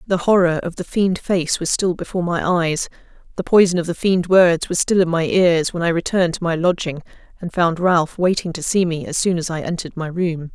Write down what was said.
The horror of the fiend face was still before my eyes. The poison of the fiend words was still in my ears when I returned to my lodging and found Ralph waiting to see me as soon as I entered my room.